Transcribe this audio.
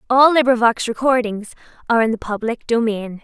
All LibriVox recordings are in the public domain.